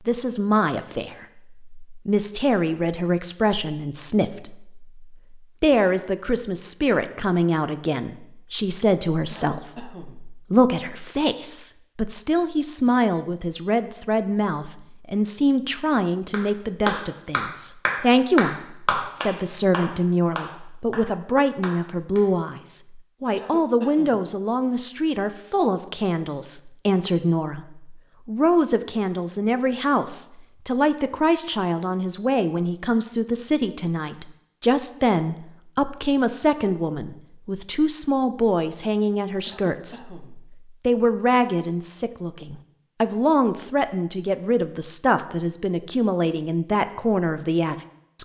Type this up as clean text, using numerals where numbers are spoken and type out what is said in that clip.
This is my affair." Miss Terry read her expression and sniffed. "There is the Christmas spirit coming out again," she said to herself. "Look at her face." But still he smiled with his red thread mouth and seemed trying to make the best of things. "Thank you, said the servant demurely, but with a brightening of her blue eyes. "Why, all the windows along the street are full of candles," answered Nora. "Rows of candles in every house, to light the Christ child on his way when he comes through the city tonight." Just then up came a second woman with 2 small boys hanging at her skirts. They were ragged and sick-looking. "I've long threatened to get rid of the stuff that has been accumulating in that corner of the attic,"